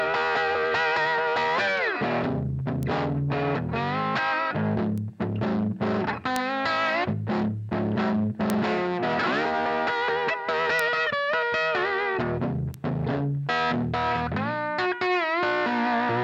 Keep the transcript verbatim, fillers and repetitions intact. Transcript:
(no speech)